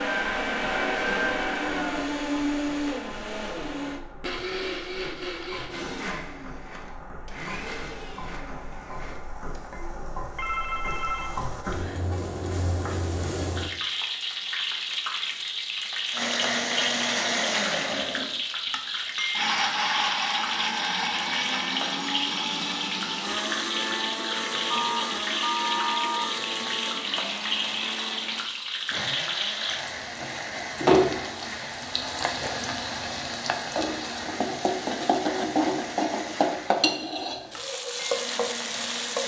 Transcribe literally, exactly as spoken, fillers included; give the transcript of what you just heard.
(no speech)